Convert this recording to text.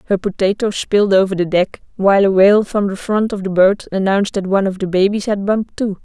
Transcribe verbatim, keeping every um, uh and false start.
Her potatoes spilled over the deck, while a wail from the front of the boat announced that one of the babies had bumped too.